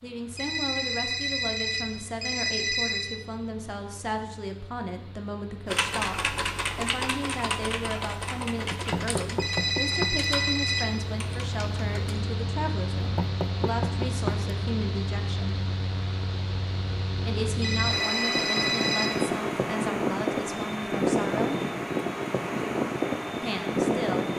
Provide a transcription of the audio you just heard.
Leaving Sam Weller to rescue the luggage from the 7 or 8 porters who flung themselves savagely upon it the moment the coach stopped, and finding that they were about 20 minutes too early, Mr. Pickwick and his friends went for shelter into the traveler's room, the last resource of human dejection. And is he not one with the infinite love itself, as our love is one with our sorrow? And still,